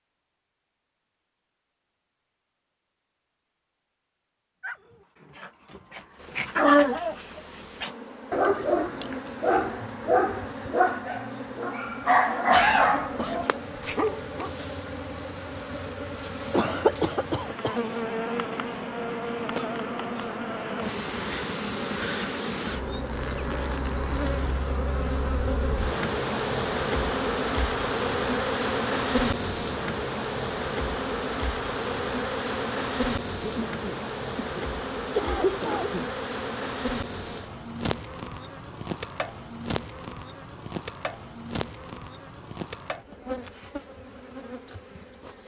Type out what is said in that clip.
(no speech)